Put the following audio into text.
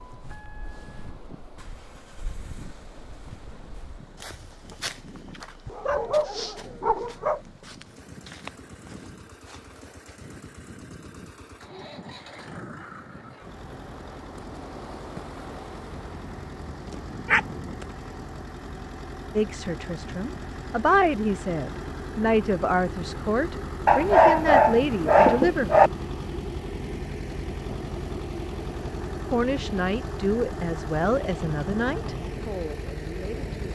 Big Sir Tristram. Abide, he said, knight of Arthur's court, bring again that lady, and deliver her. Cornish knight do as well as another knight?